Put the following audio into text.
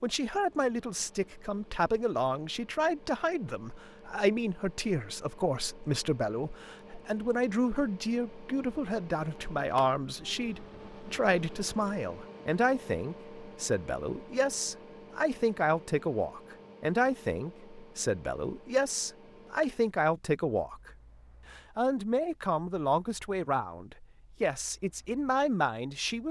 When she heard my little stick come tapping along, she tried to hide them. I mean her tears, of course, Mr. Bellew. And when I drew her dear, beautiful head down into my arms, she'd tried to smile. And I think, said Bellew, yes, I think I'll take a walk. And I think, said Bellew, yes, I think I'll take a walk. And may come the longest way round. Yes, it's in my mind she will